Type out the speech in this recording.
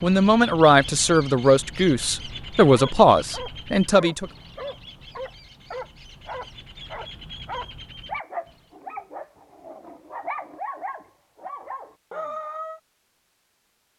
When the moment arrived to serve the roast goose, there was a pause, and Tubby took...